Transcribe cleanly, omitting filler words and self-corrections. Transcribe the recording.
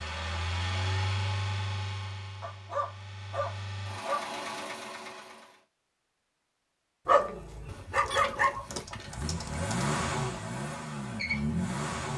(no speech)